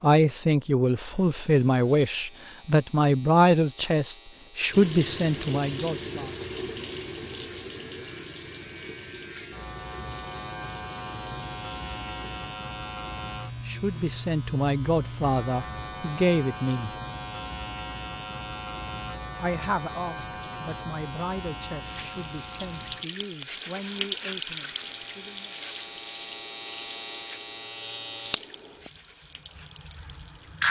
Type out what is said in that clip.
I think you will fulfill my wish that my bridal chest should be sent to my godfather. Who gave it me. I have asked that my bridal chest should be sent to you. When you open it, you will know.